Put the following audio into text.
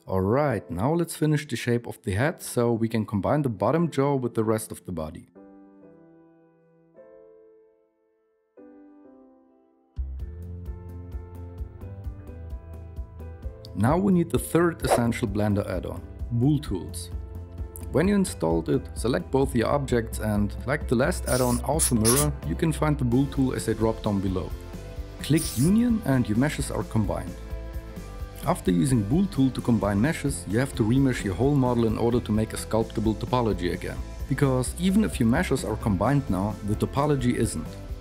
Alright, now let's finish the shape of the head so we can combine the bottom jaw with the rest of the body. Now we need the third essential Blender add-on, Bool Tools. When you installed it, select both the objects and, like the last add-on Auto Mirror, you can find the Bool tool as a drop-down below. Click Union and your meshes are combined. After using Bool tool to combine meshes, you have to remesh your whole model in order to make a sculptable topology again. Because even if your meshes are combined now, the topology isn't.